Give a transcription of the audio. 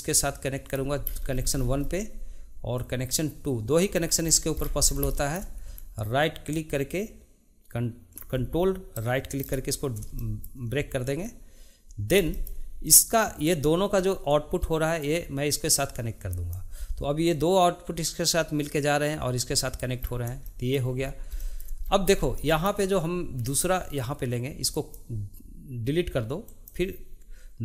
के साथ कनेक्ट करूँगा कनेक्शन 1 पे और कनेक्शन 2, 2 ही कनेक्शन इसके ऊपर पॉसिबल होता है। राइट क्लिक करके कंट्रोल राइट क्लिक करके इसको ब्रेक कर देंगे। देन इसका ये दोनों का जो आउटपुट हो रहा है ये मैं इसके साथ कनेक्ट कर दूंगा। तो अब ये 2 आउटपुट इसके साथ मिलके जा रहे हैं और इसके साथ कनेक्ट हो रहे हैं, तो ये हो गया। अब देखो यहाँ पे जो हम दूसरा यहाँ पे लेंगे, इसको डिलीट कर दो, फिर